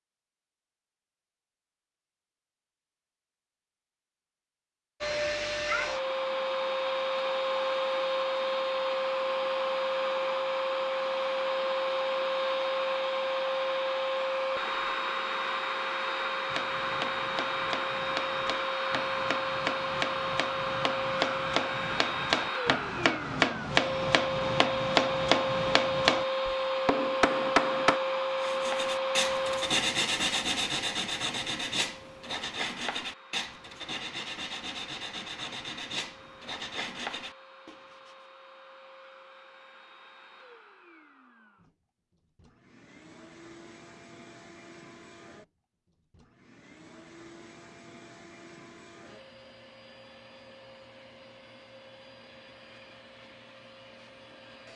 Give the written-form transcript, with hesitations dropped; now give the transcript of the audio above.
(no speech)